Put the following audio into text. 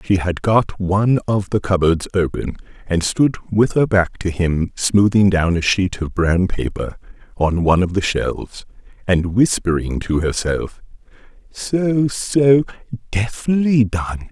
She had got one of the cupboards open, and stood with her back to him, smoothing down a sheet of brown paper on one of the shelves, and whispering to herself, "So, deftly done.